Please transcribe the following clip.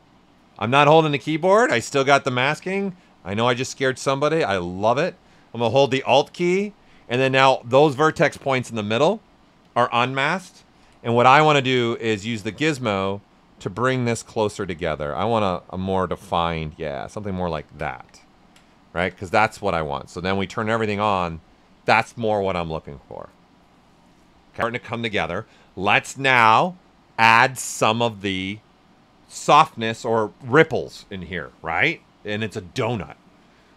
I'm not holding the keyboard. I still got the masking. I know I just scared somebody. I love it. I'm going to hold the Alt key. And then now those vertex points in the middle are unmasked. And what I want to do is use the gizmo to bring this closer together. I want a more defined, yeah, something more like that. Right? Because that's what I want. So then we turn everything on. That's more what I'm looking for. Starting to come together. Let's now add some of the softness or ripples in here, right? And it's a donut.